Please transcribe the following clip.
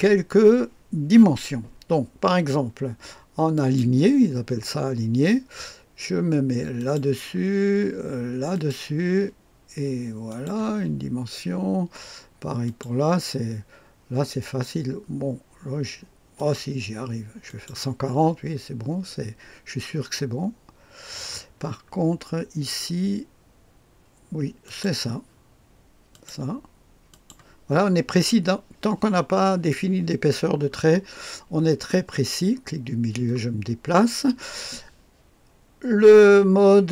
quelques dimensions. Donc, par exemple, en aligné, ils appellent ça aligné, je me mets là-dessus, et voilà, une dimension. Pareil pour là, c'est facile. Bon, là, oh si, j'y arrive. Je vais faire 140, oui, c'est bon, je suis sûr que c'est bon. Par contre, ici, oui, c'est ça. Voilà, on est précis. Tant qu'on n'a pas défini d'épaisseur de trait, on est très précis. Clic du milieu, je me déplace. Le mode